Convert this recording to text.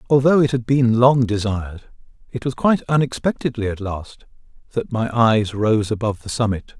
Although it had been long desired, it was quite unexpectedly at last that my eyes rose above the summit